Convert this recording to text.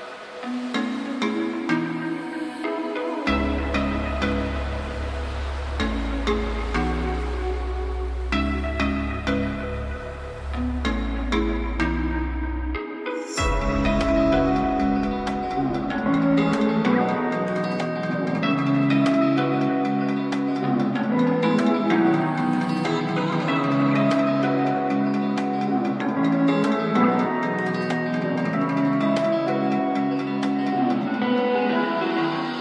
(no speech)